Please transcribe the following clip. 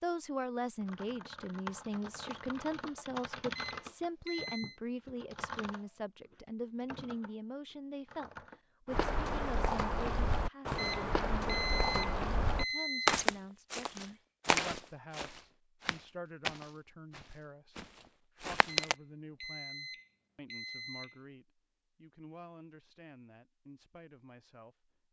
Those who are less engaged in these things should content themselves with simply and briefly explaining the subject and of mentioning the emotion they felt, with speaking of some great passage and adding that they do not pretend to pronounce judgment. We left the house and started on our return to Paris, talking over the new plan. Acquaintance of Marguerite, you can well understand that, in spite of myself,